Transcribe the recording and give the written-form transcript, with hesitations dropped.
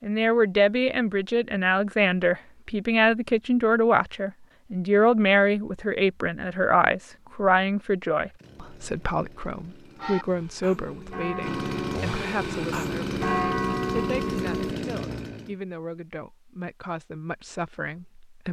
And there were Debbie and Bridget and Alexander, peeping out of the kitchen door to watch her, and dear old Mary with her apron at her eyes, crying for joy, said Polychrome, who had grown sober with waiting, and perhaps a little nervous. They'd like to not be killed, even though Ruggedo might cause them much suffering.